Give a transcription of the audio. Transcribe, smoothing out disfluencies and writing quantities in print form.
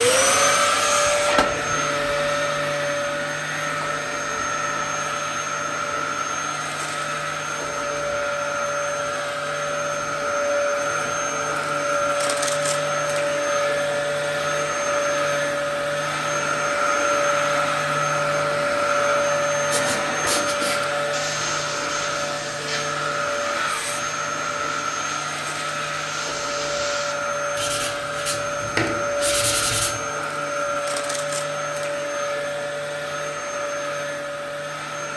(no speech)